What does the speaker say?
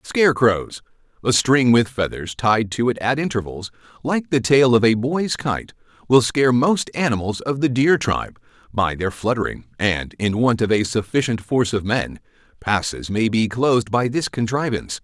Scarecrows, a string with feathers tied to it at intervals, like the tail of a boy's kite, will scare most animals of the deer tribe by their fluttering, and, in want of a sufficient force of men, passes may be closed by this contrivance.